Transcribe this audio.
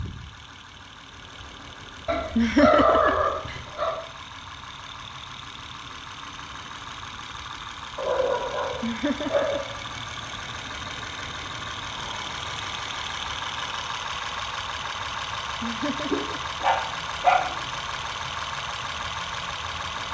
(no speech)